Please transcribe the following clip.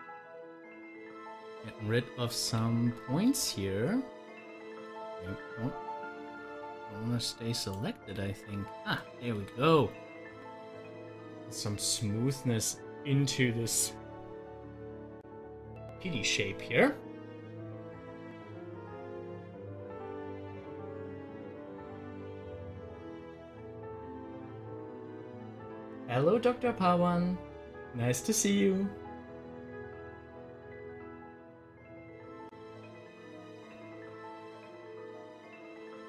Getting rid of some points here. Okay. Oh. I want to stay selected, I think. Ah, there we go. Some smoothness into this pity shape here. Hello, Dr. Pawan. Nice to see you.